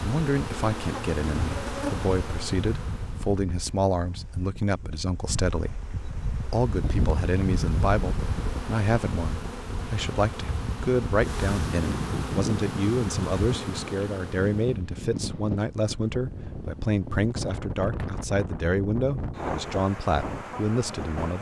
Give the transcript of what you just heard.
I'm wondering if I can't get in the boy proceeded, folding his small arms and looking up at his uncle steadily. All good people had enemies in the Bible, and I haven't one. I should like to have a good, right down enemy. Wasn't it you and some others who scared our dairymaid into fits one night last winter by playing pranks after dark outside the dairy window? It was John Platt, who enlisted in one of them.